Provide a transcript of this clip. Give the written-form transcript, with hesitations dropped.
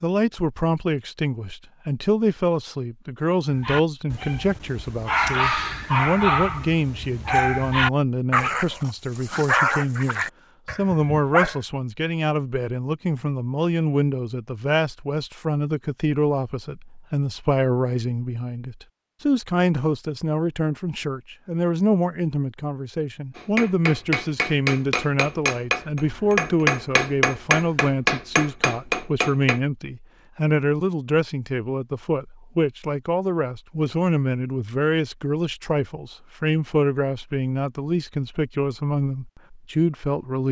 The lights were promptly extinguished. Until they fell asleep, the girls indulged in conjectures about Sue and wondered what games she had carried on in London and at Christminster before she came here. Some of the more restless ones getting out of bed and looking from the mullioned windows at the vast west front of the cathedral opposite and the spire rising behind it. Sue's kind hostess now returned from church, and there was no more intimate conversation. One of the mistresses came in to turn out the lights, and before doing so gave a final glance at Sue's cot, which remained empty, and at her little dressing table at the foot, which, like all the rest, was ornamented with various girlish trifles, framed photographs being not the least conspicuous among them. Jude felt relieved.